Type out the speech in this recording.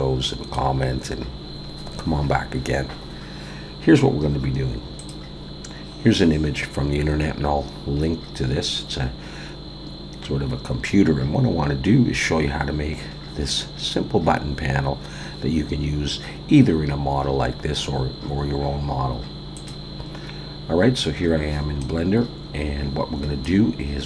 and comment and come on back again. Here's what we're going to be doing. Here's an image from the internet, and I'll link to this. It's a sort of a computer, and what I want to do is show you how to make this simple button panel that you can use either in a model like this or your own model. Alright, so here I am in Blender, and what we're going to do is